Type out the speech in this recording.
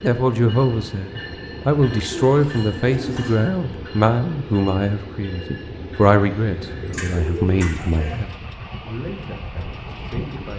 Therefore Jehovah said, I will destroy from the face of the ground man whom I have created, for I regret that I have made man.